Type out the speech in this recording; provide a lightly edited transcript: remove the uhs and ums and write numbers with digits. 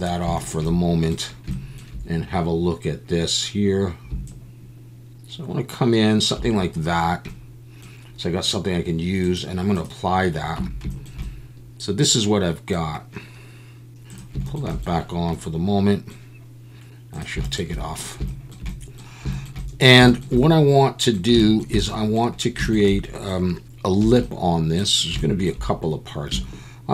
that off for the moment and have a look at this here. So I want to come in something like that. So I got something I can use, and I'm going to apply that. So this is what I've got. Pull that back on for the moment. I should take it off. And what I want to do is I want to create a lip on this. There's going to be a couple of parts.